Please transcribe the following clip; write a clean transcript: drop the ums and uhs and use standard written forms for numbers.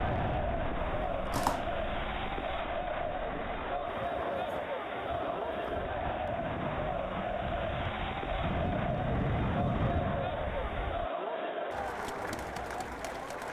(no speech)